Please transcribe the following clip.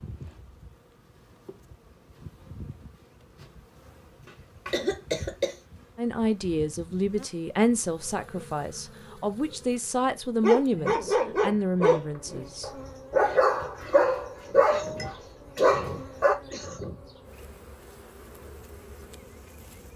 and ideas of liberty and self-sacrifice, of which these sites were the monuments and the remembrances.